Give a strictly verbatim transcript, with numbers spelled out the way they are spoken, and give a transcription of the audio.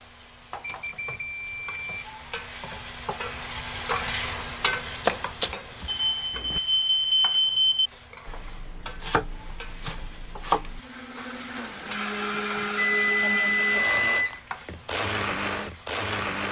(no speech)